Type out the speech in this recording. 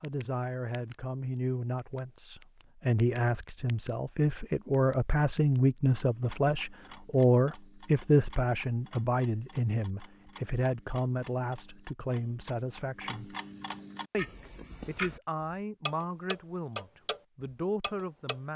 A desire had come he knew not whence, and he asked himself if it were a passing weakness of the flesh, or, if this passion abided in him, if it had come at last to claim satisfaction. It is I, Margaret Wilmot, the daughter of the man